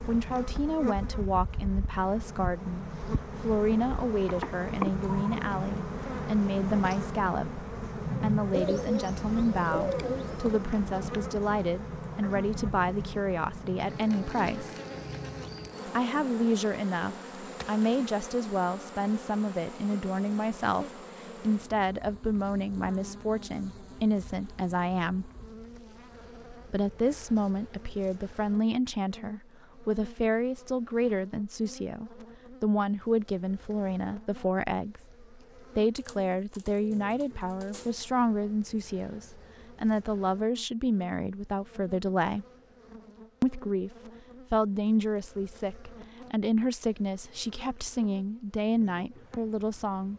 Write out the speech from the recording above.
When Troutina went to walk in the palace garden, Florina awaited her in a green alley and made the mice gallop, and the ladies and gentlemen bow, till the princess was delighted and ready to buy the curiosity at any price. "I have leisure enough. I may just as well spend some of it in adorning myself, instead of bemoaning my misfortune, innocent as I am." But at this moment appeared the friendly enchanter, with a fairy still greater than Soussio, the one who had given Florina the 4 eggs. They declared that their united power was stronger than Soussio's, and that the lovers should be married without further delay. With grief, fell dangerously sick, and in her sickness she kept singing, day and night, her little song,